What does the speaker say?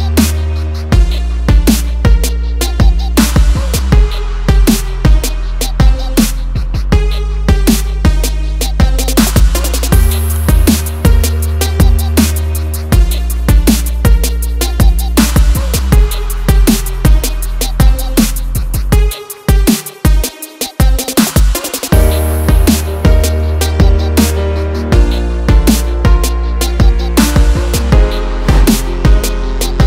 (no speech)